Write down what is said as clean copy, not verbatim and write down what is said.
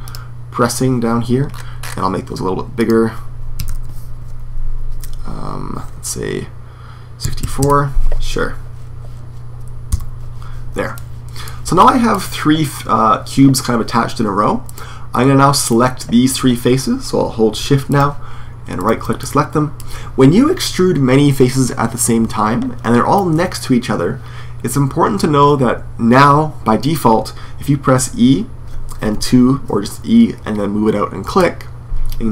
pressing down here, and I'll make those a little bit bigger. Let's say 64, sure. There. So now I have 3 cubes kind of attached in a row. I'm going to now select these 3 faces, so I'll hold Shift now and right click to select them. When you extrude many faces at the same time and they're all next to each other, it's important to know that now by default if you press E and 2 or just E and then move it out and click,